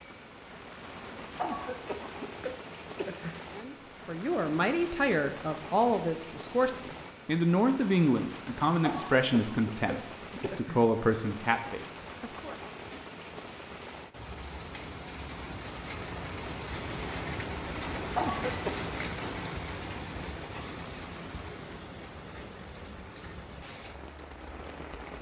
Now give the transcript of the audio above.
For you are mighty tired of all this discoursing. In the north of England, a common expression of contempt is to call a person cat-bait. Of course.